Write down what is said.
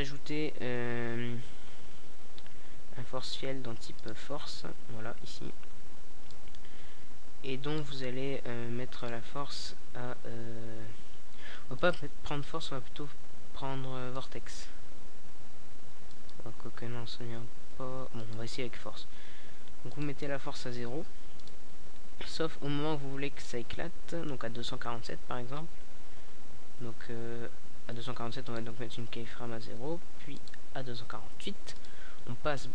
ajouter un force field dans type force, voilà ici, et donc vous allez mettre la force à on va pas prendre force, on va plutôt prendre vortex. Quoique non, ça vient pas. Bon, on va essayer avec force. Donc vous mettez la force à 0, sauf au moment où vous voulez que ça éclate, donc à 247 par exemple. Donc à 247 on va donc mettre une keyframe à 0, puis à 248 on passe